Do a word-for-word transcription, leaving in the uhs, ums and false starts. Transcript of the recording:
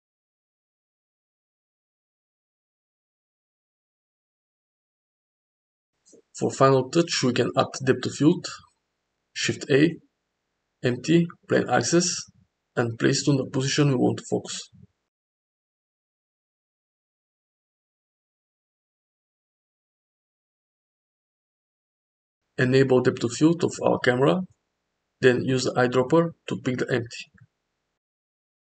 For final touch, we can add depth of field, Shift A, empty, plane axis, and place it on the position we want to focus. Enable depth of field of our camera, then use the eyedropper to pick the empty.